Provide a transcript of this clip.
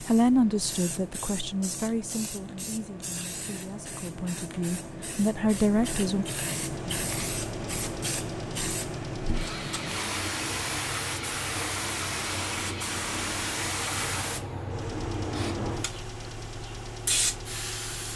Helene understood that the question was very simple and easy from an ecclesiastical point of view, and that her directors were...